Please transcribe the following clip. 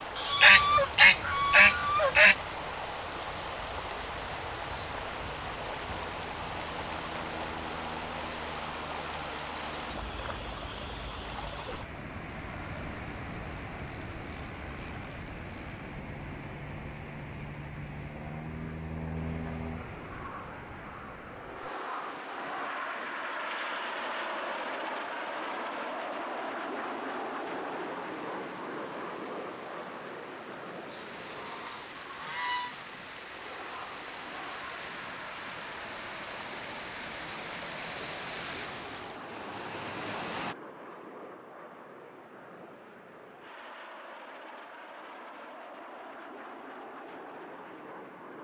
(no speech)